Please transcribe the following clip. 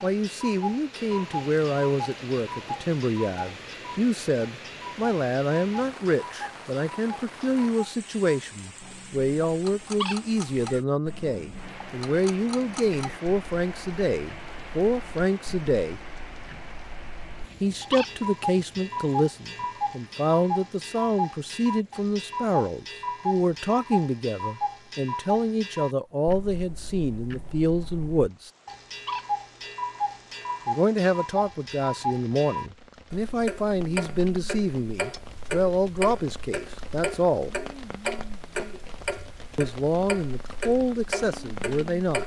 Why, you see, when you came to where I was at work at the timber yard, you said, "My lad, I am not rich, but I can procure you a situation where your work will be easier than on the quay, and where you will gain 4 francs a day. 4 francs a day." He stepped to the casement to listen, and found that the sound proceeded from the sparrows, who were talking together and telling each other all they had seen in the fields and woods. "I'm going to have a talk with Darcy in the morning, and if I find he's been deceiving me, well, I'll drop his case, that's all." It was long and the cold excessive, were they not?